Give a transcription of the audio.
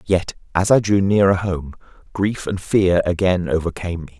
Yet, as I drew nearer home, grief and fear again overcame me.